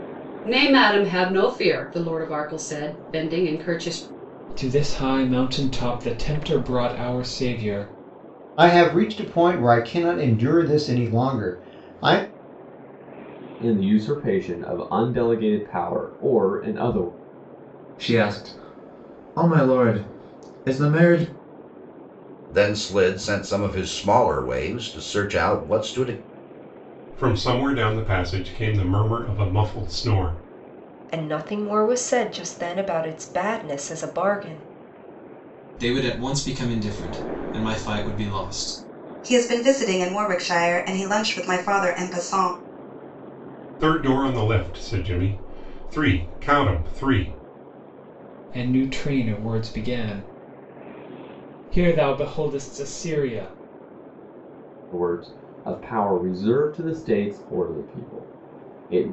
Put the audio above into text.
"Nay, madam, have no fear," the Lord of Arkell said, bending and courteous. "To this high mountain top the tempter brought our Saviour. I have reached a point where I cannot endure this any longer. In the usurpation of undelegated power, or in other words." She asked, "Oh, my lord, is the marriage—" Then Slid sent some of his smaller waves to search out what stood. From somewhere down the passage came the murmur of a muffled snore. And nothing more was said just then about its badness as a bargain. They would at once become indifferent, and my fight would be lost. He has been visiting in Warwickshire, and he lunched with my father en passant. "Third door on the left," said Jimmy. 3, count 'em, 3. And new train of words began. "Here thou beholdest Assyria." Words of power reserved to the states or to the people.